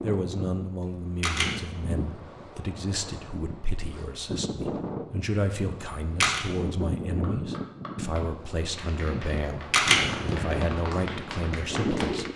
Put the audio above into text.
There was none among the myriads of men that existed who would pity or assist me. And should I feel kindness towards my enemies? If I were placed under a ban, if I had no right to claim their sympathies,